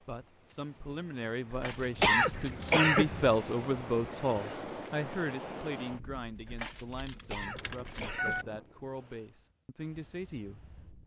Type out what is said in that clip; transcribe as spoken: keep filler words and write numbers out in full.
But some preliminary vibrations could soon be felt over the boat's hull. I heard its plating grind against the limestone roughness of that coral base. "Something to say to you?"